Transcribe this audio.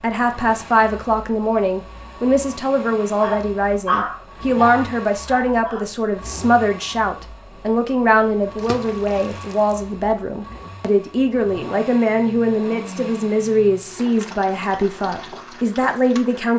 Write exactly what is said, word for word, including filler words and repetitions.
At half past five o'clock in the morning, when Missus Tulliver was already rising, he alarmed her by starting up with a sort of smothered shout, and looking round in a bewildered way at the walls of the bedroom, added eagerly, like a man who in the midst of his misery is seized by a happy thought, "Is that lady the Countess